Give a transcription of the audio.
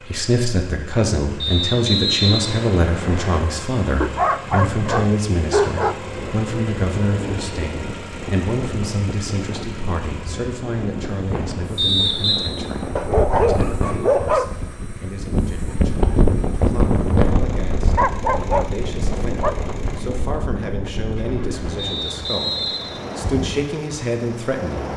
He sniffs at the cousin and tells you that she must have a letter from Charlie's father, one from Charlie's minister, one from the governor of your state, and one from some disinterested party certifying that Charlie has never been in the penitentiary, has never been person, and is a legitimate child. Clara, aghast, the audacious offender, so far from having shown any disposition to skulk, stood shaking his head and threatening.